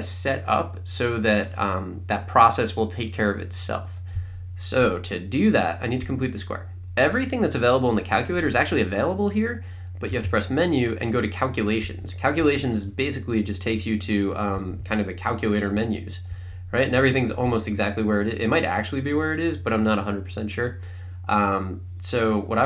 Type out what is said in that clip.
set up so that that process will take care of itself. So to do that, I need to complete the square. Everything that's available in the calculator is actually available here, but you have to press menu and go to calculations. Calculations basically just takes you to kind of the calculator menus, right? And everything's almost exactly where it is. It might actually be where it is, but I'm not 100% sure. So what I